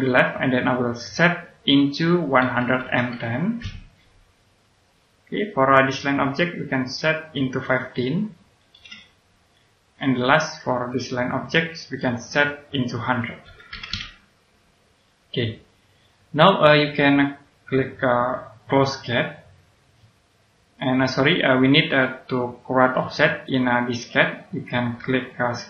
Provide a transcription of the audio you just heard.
left, and then I will set into 110. Okay, for this line object we can set into 15, and last for this line object we can set into 100. Okay, now you can click close cat, and we need to correct offset in this cat. You can click